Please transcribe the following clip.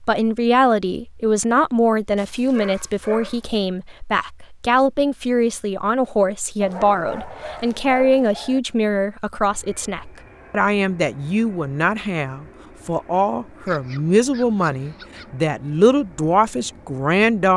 But in reality, it was not more than a few minutes before he came back, galloping furiously on a horse he had borrowed, and carrying a huge mirror across its neck. I am that you will not have for all her miserable money, that little dwarfish granddaughter